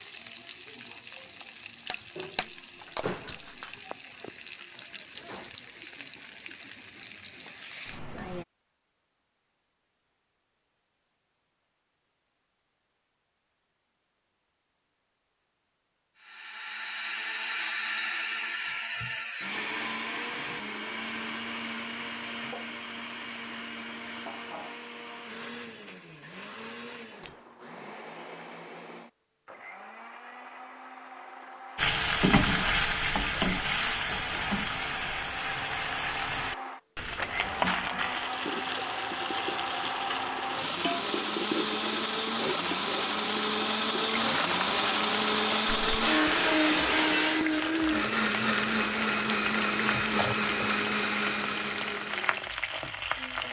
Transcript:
Ayan.